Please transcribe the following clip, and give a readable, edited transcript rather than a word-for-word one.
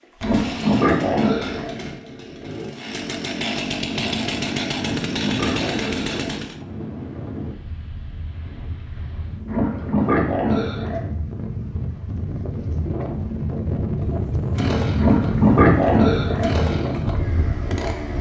(no speech)